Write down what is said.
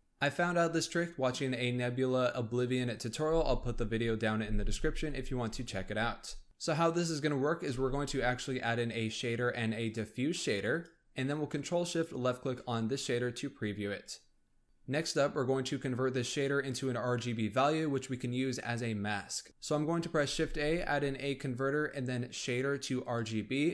I found out this trick watching a Nebula Oblivion tutorial. I'll put the video down in the description if you want to check it out. So how this is going to work is we're going to actually add in a shader and a diffuse shader, and then we'll Control-Shift left click on this shader to preview it. Next up, we're going to convert this shader into an RGB value, which we can use as a mask. So I'm going to press Shift A, add in a converter, and then shader to RGB,